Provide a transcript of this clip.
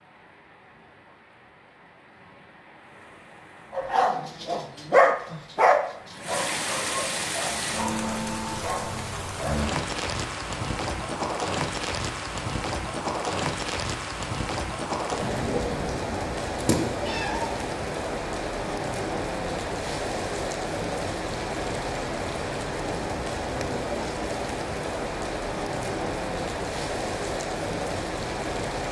(no speech)